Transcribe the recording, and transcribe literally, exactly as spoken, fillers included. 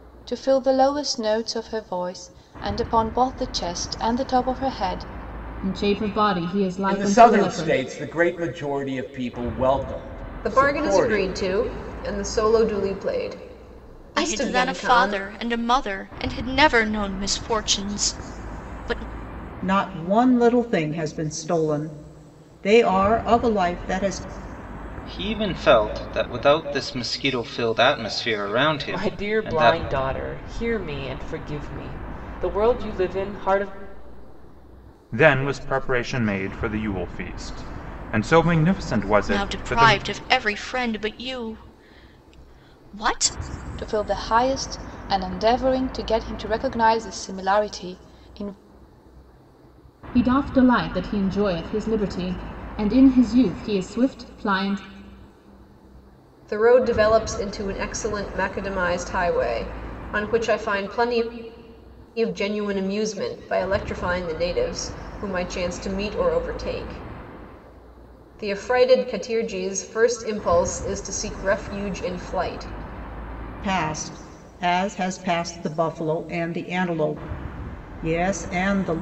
to fill the lowest notes of her voice, and upon both the chest and the top of her head. In shape of body he is like unto a leopard. In the southern states, the great majority of people welcome. The bargain is agreed to, and the solo duly played. I had then a father and a mother, and had never known misfortunes. But not one little thing has been stolen. They are of a life that has... He even felt that without this mosquito-filled atmosphere around him... My dear blind that... daughter, hear me and forgive me. The world you live in, heart of... Then was preparation made for the Yule feast, and so magnificent was it... Now deprived the... of every friend but you. What? To fill the highest, and endeavouring to get him to recognize the similarity in... He doth delight that he enjoyeth his liberty, and in his youth he is swift, pliant. The road develops into an excellent macadamized highway, on which I find plenty of genuine amusement by electrifying the natives, whom I chance to meet or overtake. The affrighted Katirji's first impulse is to seek refuge in flight. Passed, as has passed the buffalo and the antelope, yes, and the